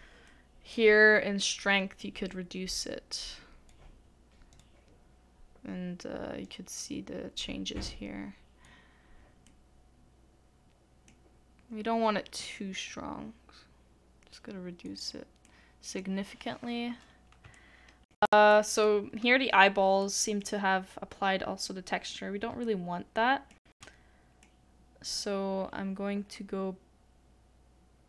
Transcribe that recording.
Here in strength, you could reduce it. And you could see the changes here. We don't want it too strong. Just gotta reduce it significantly. So here the eyeballs seem to have applied also the texture. We don't really want that. So I'm going to go